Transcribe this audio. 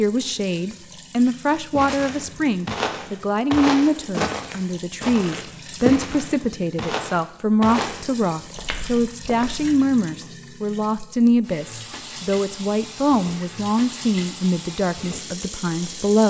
Here was shade, in the fresh water of a spring that, gliding among the turf under the trees, thence precipitated itself from rock to rock till its dashing murmurs were lost in the abyss, though its white foam was long seen amid the darkness of the pines below.